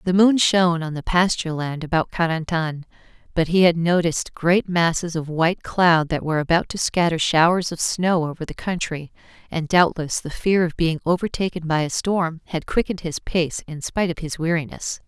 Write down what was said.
The moon shone on the pasture land about Carentan, but he had noticed great masses of white cloud that were about to scatter showers of snow over the country, and doubtless the fear of being overtaken by a storm had quickened his pace in spite of his weariness.